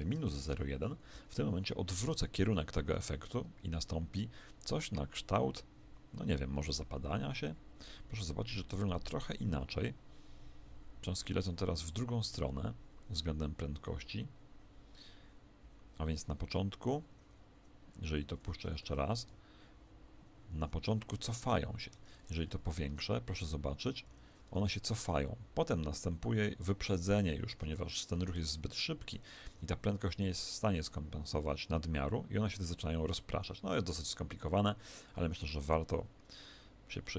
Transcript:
minus 0,1, w tym momencie odwrócę kierunek tego efektu i nastąpi coś na kształt, no nie wiem, może zapadania się. Proszę zobaczyć, że to wygląda trochę inaczej. Cząstki lecą teraz w drugą stronę względem prędkości. A więc na początku, jeżeli to puszczę jeszcze raz, na początku cofają się. Jeżeli to powiększę, proszę zobaczyć, one się cofają. Potem następuje wyprzedzenie już, ponieważ ten ruch jest zbyt szybki i ta prędkość nie jest w stanie skompensować nadmiaru i one się zaczynają rozpraszać. No jest dosyć skomplikowane, ale myślę, że warto się